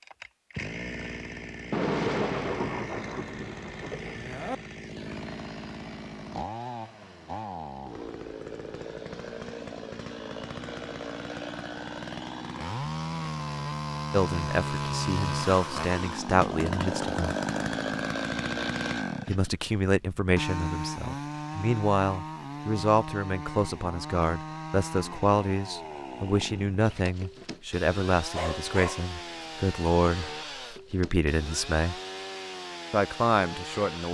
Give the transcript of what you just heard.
Filled in an effort to see himself standing stoutly in the midst of them. He must accumulate information of himself. Meanwhile, he resolved to remain close upon his guard, lest those qualities of which he knew nothing should everlastingly disgrace him. Good Lord, he repeated in dismay. I climbed to shorten the